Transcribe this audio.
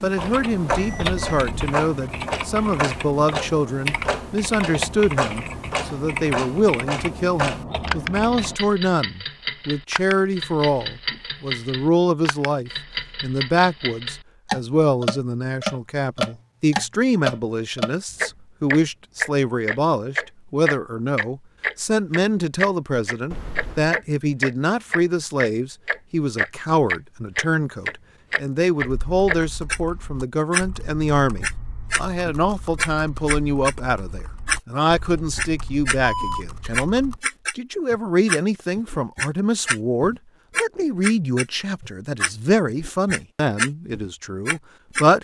But it hurt him deep in his heart to know that some of his beloved children misunderstood him so that they were willing to kill him. With malice toward none, with charity for all, was the rule of his life in the backwoods as well as in the national capital. The extreme abolitionists, who wished slavery abolished, whether or no, sent men to tell the president that if he did not free the slaves, he was a coward and a turncoat, and they would withhold their support from the government and the army. I had an awful time pulling you up out of there, and I couldn't stick you back again. Gentlemen, did you ever read anything from Artemus Ward? Let me read you a chapter that is very funny. And, it is true, but